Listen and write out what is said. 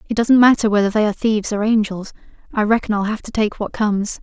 It doesn't matter whether they are thieves or angels. I reckon I'll have to take what comes.